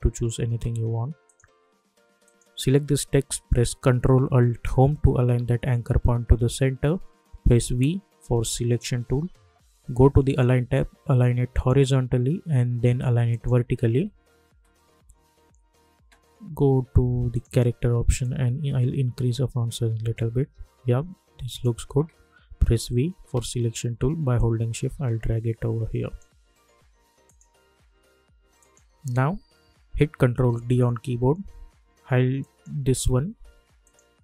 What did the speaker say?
to choose anything you want. Select this text, press Ctrl Alt Home to align that anchor point to the center. Press V for selection tool. Go to the Align tab, align it horizontally and then align it vertically. Go to the character option and I'll increase the font size a little bit. Yeah, this looks good. Press V for selection tool. By holding shift, I'll drag it over here. Now hit Ctrl D on keyboard. Hide this one